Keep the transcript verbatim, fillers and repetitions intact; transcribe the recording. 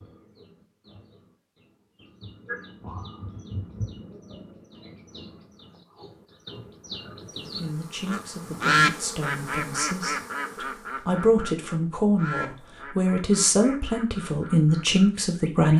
In the cheeks of the granite stone fences. I brought it from Cornwall, where it is so plentiful in the chinks of the granite